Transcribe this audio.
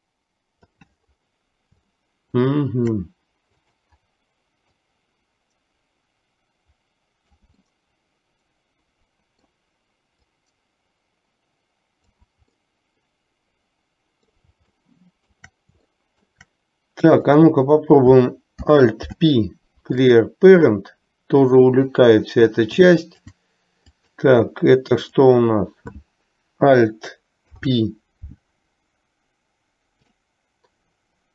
Mm-hmm. Так, а ну-ка попробуем Alt-P, Clear Parent. Тоже улетает вся эта часть. Так, это что у нас? Alt-P.